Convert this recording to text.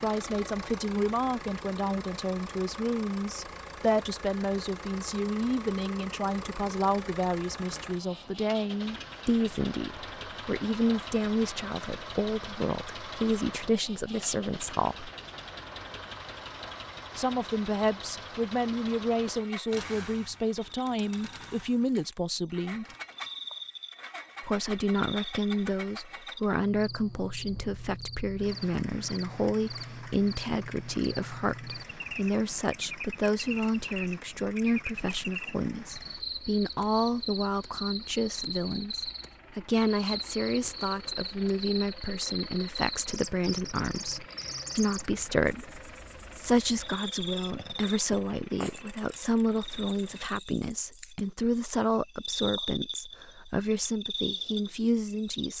Bridesmaids, some fitting remark, and went out and home to his rooms, there to spend most of the ensuing evening in trying to puzzle out the various mysteries of the day. These, indeed, were even in Stanley's childhood old-world, hazy traditions of the servants' hall. Some of them, perhaps, with men whom your Grace only saw for a brief space of time, a few minutes possibly. Of course, I do not reckon those who are under a compulsion to affect purity of manners and a holy integrity of heart, and there are such, but those who volunteer an extraordinary profession of holiness, being all the while conscious villains. Again, I had serious thoughts of removing my person and effects to the Brandon Arms. Cannot be stirred. Such is God's will, ever so lightly, without some little thrillings of happiness, and through the subtle absorbance of your sympathy, he infuses into you